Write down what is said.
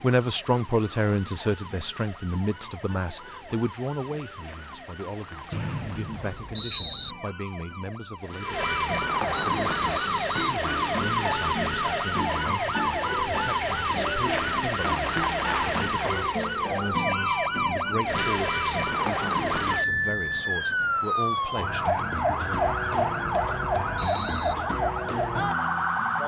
Whenever strong proletarians asserted their strength in the midst of the mass, they were drawn away from the mass by the oligarchs and given better conditions by being made members of the labor force. The great hordes of secret agent police of various sorts were all pledged to